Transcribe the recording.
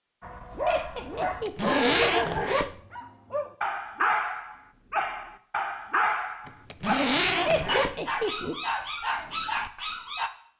(no speech)